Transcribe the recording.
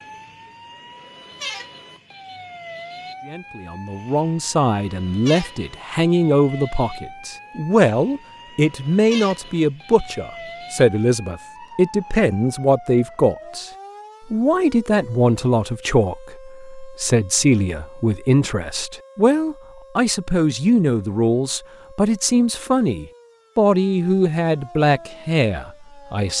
Gently on the wrong side and left it hanging over the pocket. "Well, it may not be a butcher," said Elizabeth. "It depends what they've got." "Why did that want a lot of chalk?" said Celia with interest. "Well, I suppose you know the rules, but it seems funny. Body who had black hair," I